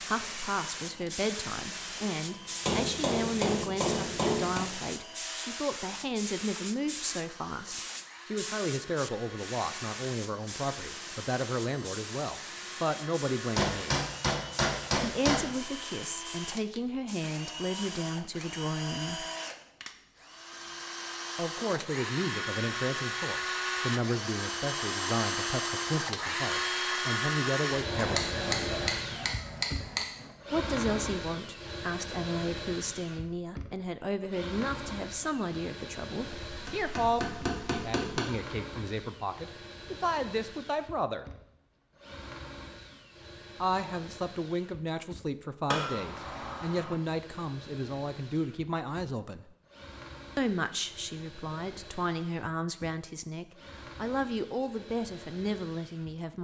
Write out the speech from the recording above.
half-past was her bedtime, and, as she now and then glanced up at the dial plate, she thought the hands had never moved so fast. She was highly hysterical over the loss not only of her own property, but that of her landlord as well. But nobody blamed me. He answered with a kiss, and taking her hand, led her down to the drawing room. Of course, there was music of an entrancing sort, the numbers being especially designed to touch the flimsiest of hearts, and Henrietta was everywhere. "What does Elsie want?" asked Adelaide, who was standing near, and had overheard enough to have some idea of the trouble. "Here, Paul," he added, taking a cake from his apron pocket. "Divide this with thy brother." "I haven't slept a wink of natural sleep for 5 days, and yet when night comes it is all I can do to keep my eyes open." "So much," she replied, twining her arms round his neck. "I love you all the better for never letting me have